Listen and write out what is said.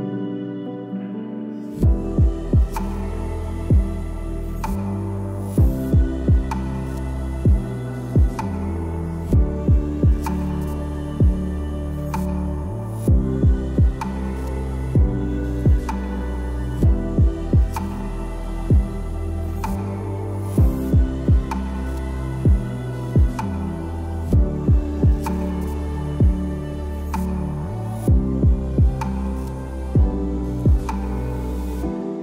(no speech)